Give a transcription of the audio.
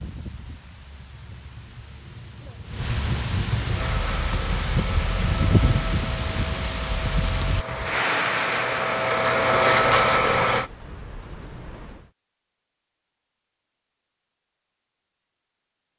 (no speech)